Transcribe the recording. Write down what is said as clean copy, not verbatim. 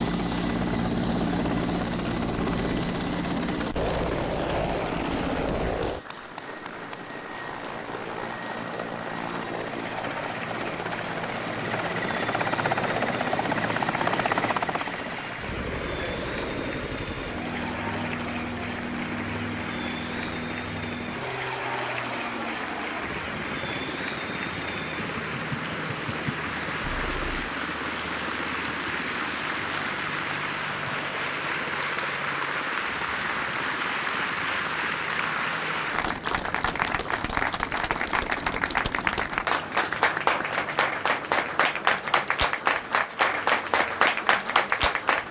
(no speech)